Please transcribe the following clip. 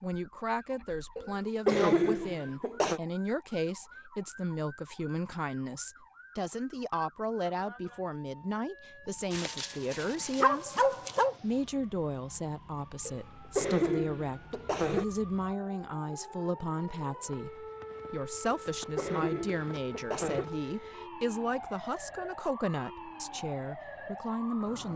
When you crack it, there's plenty of milk within, and in your case, it's the milk of human kindness. Doesn't the opera let out before midnight, the same as the theaters, he asked? Major Doyle sat opposite, stiffly erect, with his admiring eyes full upon Patsy. "Your selfishness, my dear Major," said he, "is like the husk on a coconut." His chair reclined the motionless